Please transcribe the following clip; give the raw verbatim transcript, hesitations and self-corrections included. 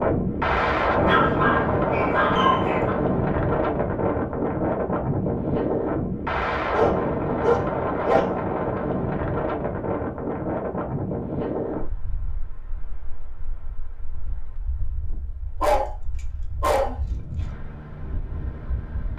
(no speech)